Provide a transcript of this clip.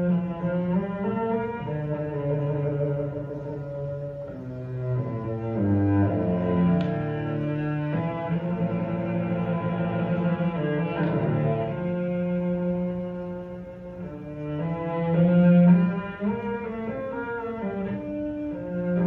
(no speech)